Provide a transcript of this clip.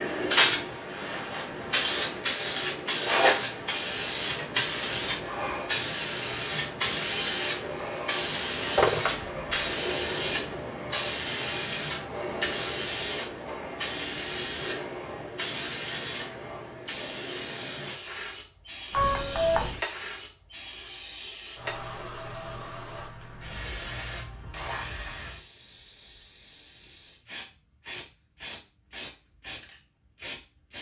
(no speech)